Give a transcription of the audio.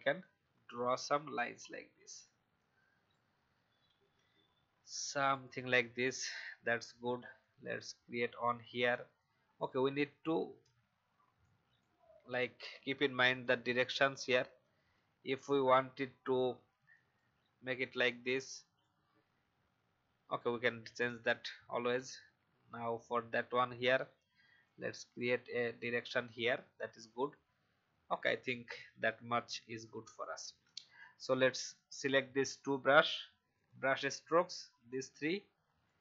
can draw some lines like this, something like this. That's good. Let's create on here. Okay, we need to like keep in mind the directions here. If we wanted to make it like this, okay, we can change that always. Now for that one here, let's create a direction here. That is good. Okay, I think that much is good for us. So let's select these two brush strokes, these three,